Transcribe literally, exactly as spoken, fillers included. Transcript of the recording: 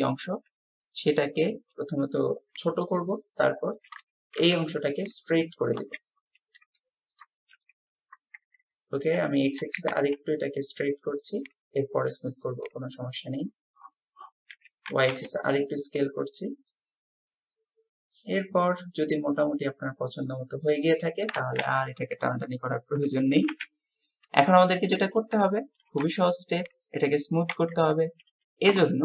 অংশ সেটাকে প্রথমত ছোট করব, তারপর এই অংশটাকে স্প্রেড করে দেব। ওকে, আমি এক্স অ্যাক্সিসে আরেকটু এটাকে স্প্রেড করছি, এরপর স্মুথ করব, কোনো সমস্যা নেই। ওয়াই অ্যাক্সিসে আরেকটু স্কেল করছি। এরপর যদি মোটামুটি আপনার পছন্দ মতো হয়ে গিয়ে থাকে তাহলে আর এটাকে টানাটানি করার প্রয়োজন নেই। এখন আমাদেরকে যেটা করতে হবে, খুবই সহজ স্টেপ, এটাকে স্মুথ করতে হবে। এজন্য